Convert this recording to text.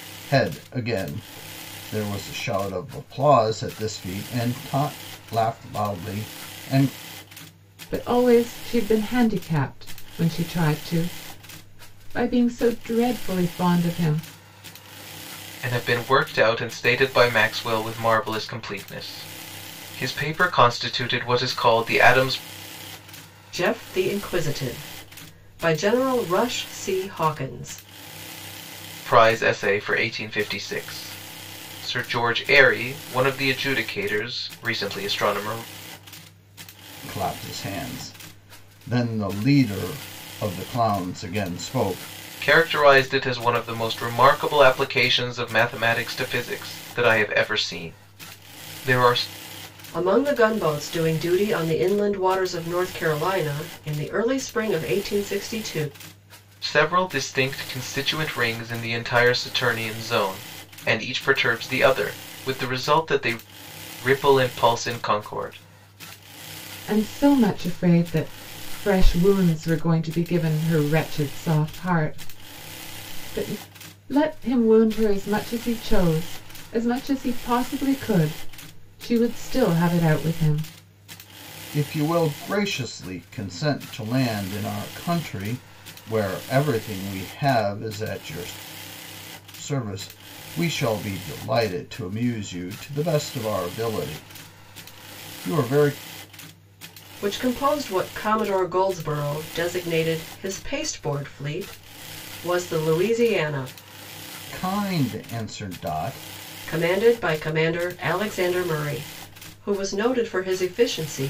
head again. There was a shout of applause at this feat, and Tot laughed loudly and... But always she'd been handicapped when she tried to, by being so dreadfully fond of him. And have been worked out and stated by Maxwell with marvelous completeness. His paper constituted what is called the Adams... Jeff the Inquisitive, by General Rush C. Hawkins. Prize essay for 1856. Sir George Airy, one of the adjudicators, recently astronomer, clapped his hands. Then the leader of the clowns again spoke. Characterized it as one of the most remarkable applications of mathematics to physics that I have ever seen. There are... Among the gunboats doing duty on the inland waters of North Carolina in the early spring of 1862, several distinct constituent rings in the entire Saturnian zone, and each perturbs the other, with the result that they ripple and pulse in concord. And so much afraid that fresh wounds were going to be given her wretched soft heart. But let him wound her as much as he chose, as much as he possibly could, she would still have it out with him. If you will graciously consent to land in our country, where everything we have is at your service, we shall be delighted to amuse you to the best of our ability. You are very... Which composed what Commodore Goldsborough designated his pasteboard fleet, was the Louisiana. Kind, answered Dot. Commanded by Commander Alexander Murray, who was noted for his efficiency